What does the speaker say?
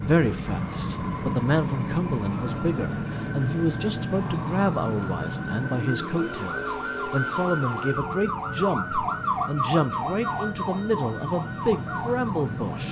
very fast, but the man from Cumberland was bigger, and he was just about to grab our wise man by his coattails when Solomon gave a great jump and jumped right into the middle of a big bramble bush.